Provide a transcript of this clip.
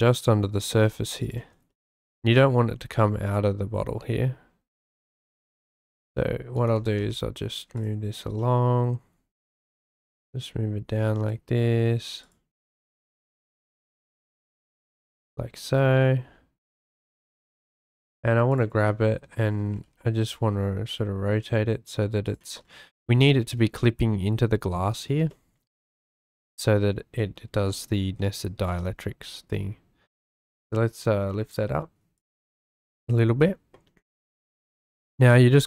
just under the surface here. You don't want it to come out of the bottle here. So what I'll do is I'll just move this along. Just move it down like this. Like so. And I want to grab it and I just want to sort of rotate it so that we need it to be clipping into the glass here, so that it does the nested dielectrics thing. So let's lift that up a little bit. Now you're just